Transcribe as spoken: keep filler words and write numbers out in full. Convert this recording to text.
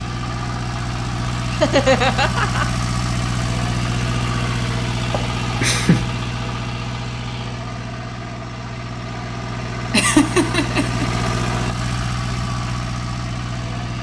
(no speech)